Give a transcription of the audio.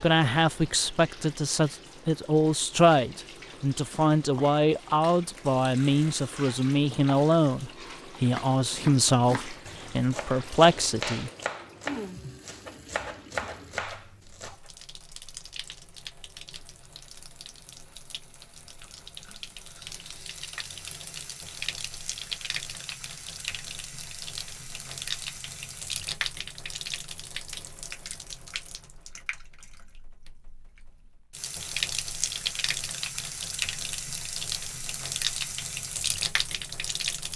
Could I have expected to set it all straight, and to find a way out by means of Razumihin alone? He asked himself in perplexity.